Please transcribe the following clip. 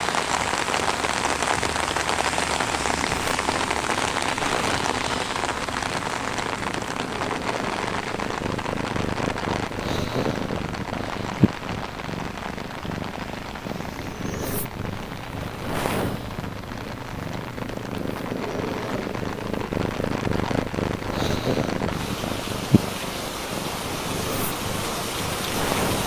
(no speech)